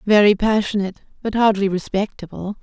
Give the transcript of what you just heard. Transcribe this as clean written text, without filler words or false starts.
Very passionate, but hardly respectable.